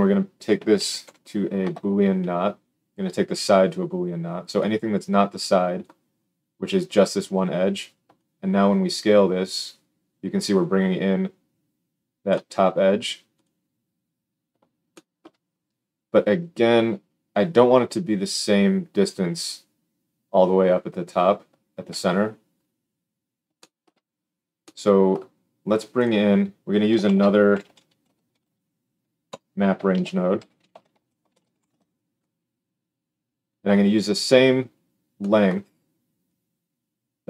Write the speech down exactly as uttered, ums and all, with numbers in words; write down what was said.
We're going to take this to a Boolean not. We're going to take the side to a Boolean not. So anything that's not the side, which is just this one edge. And now when we scale this, you can see we're bringing in that top edge. But again, I don't want it to be the same distance all the way up at the top, at the center. So let's bring in, we're going to use another map range node. And I'm going to use the same length